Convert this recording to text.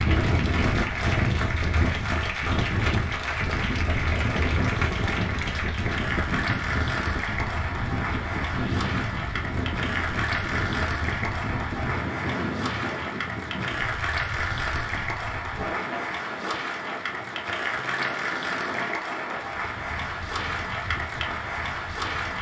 (no speech)